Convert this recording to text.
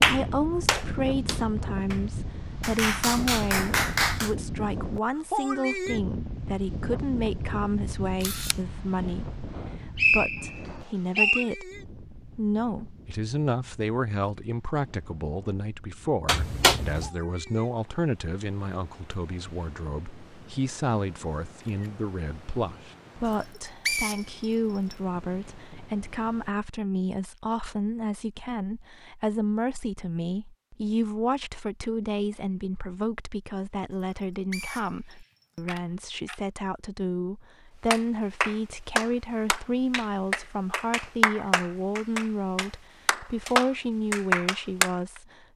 I almost prayed sometimes that in some way he would strike one single thing that he couldn't make come his way with money. But he never did. No. It is enough they were held impracticable the night before, and as there was no alternative in my Uncle Toby's wardrobe, he sallied forth in the red plush. But thank you and Robert, and come after me as often as you can, as a mercy to me. You've watched for 2 days and been provoked because that letter didn't come. Errands she set out to do. Then her feet carried her 3 miles from Hartley on the Walden Road before she knew where she was.